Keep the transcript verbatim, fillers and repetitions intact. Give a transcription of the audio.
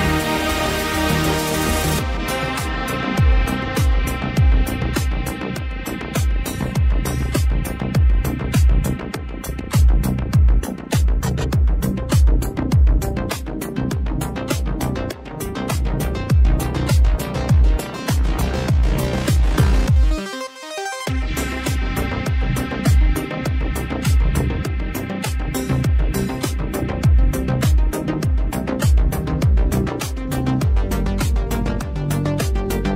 (no speech)